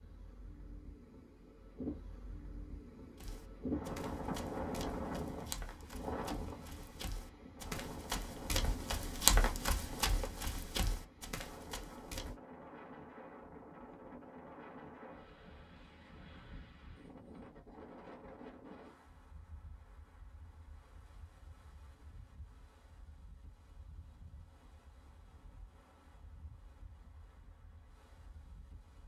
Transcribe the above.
(no speech)